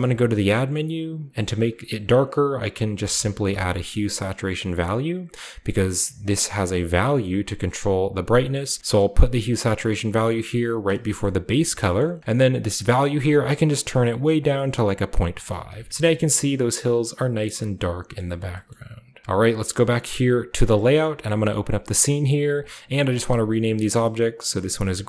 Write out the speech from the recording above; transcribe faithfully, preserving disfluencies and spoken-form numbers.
I'm going to go to the add menu, and to make it darker, I can just simply add a hue saturation value because this has a value to control the brightness. So I'll put the hue saturation value here right before the base color. And then this value here, I can just turn it way down to like a zero point five. So now you can see those hills are nice and dark in the background. All right, let's go back here to the layout, and I'm going to open up the scene here, and I just want to rename these objects. So this one is